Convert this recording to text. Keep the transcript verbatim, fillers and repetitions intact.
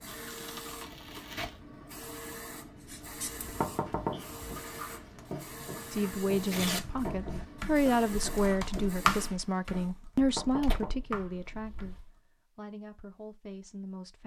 Received wages in her pocket, hurried out of the square to do her Christmas marketing, and her smile particularly attractive, lighting up her whole face in the most